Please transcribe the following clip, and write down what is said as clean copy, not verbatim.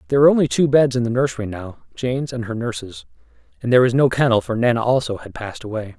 There were only 2 beds in the nursery now, Jane's and her nurse's, and there was no kennel for Nana also had passed away.